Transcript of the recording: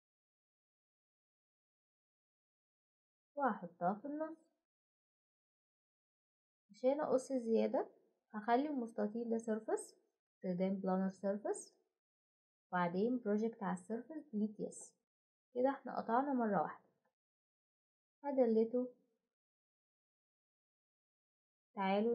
وهحطها في النص. عشان اقص زيادة هخلي المستطيل ده سيرفس استخدام بلانر سيرفس، وبعدين بروجكت على السيرفس ديليت يس. كده احنا قطعنا مرة واحدة. هدلته. تعالوا